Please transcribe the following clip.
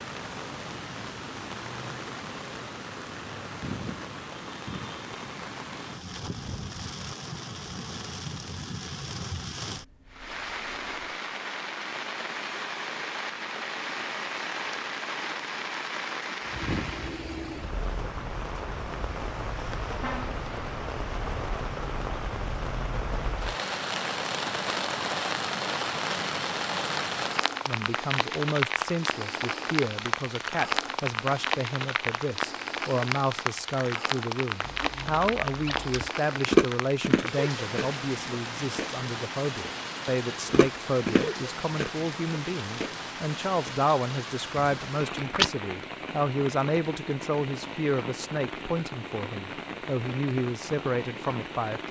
One becomes almost senseless with fear because a cat has brushed the hem of her dress or a mouse has scurried through the room. How are we to establish the relation to danger that obviously exists under the phobia? Say that snake phobia is common to all human beings, and Charles Darwin has described most impressively how he was unable to control his fear of a snake pointing for him, though he knew he was separated from it by a